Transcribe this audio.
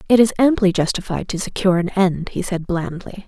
"It is amply justified to secure an end," he said blandly.